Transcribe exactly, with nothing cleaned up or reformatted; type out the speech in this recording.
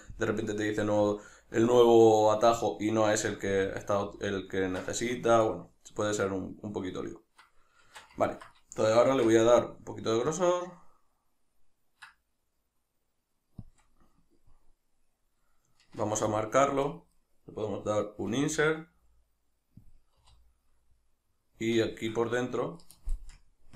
de repente te dice no, el nuevo atajo y no es el que, está, el que necesita, bueno, puede ser un, un poquito lío. Vale, entonces ahora le voy a dar un poquito de grosor. Vamos a marcarlo, le podemos dar un insert y aquí por dentro